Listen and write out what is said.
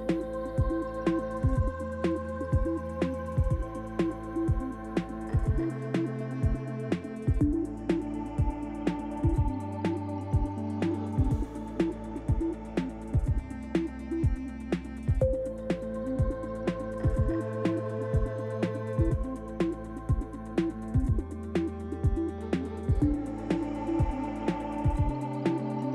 (no speech)